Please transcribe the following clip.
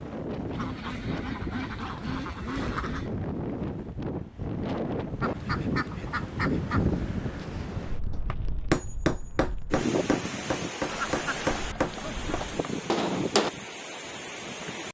(no speech)